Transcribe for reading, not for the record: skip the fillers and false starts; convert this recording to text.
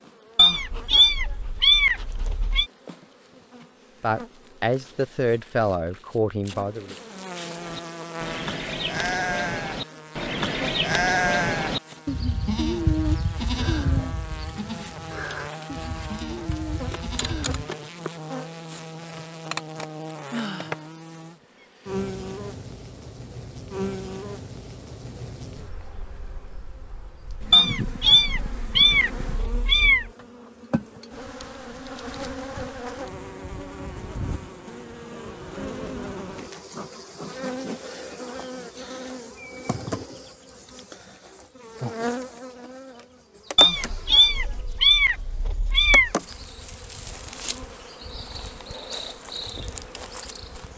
But as the third fellow caught him by the wrist,